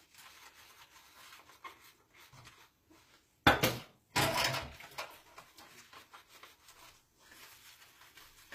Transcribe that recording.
(no speech)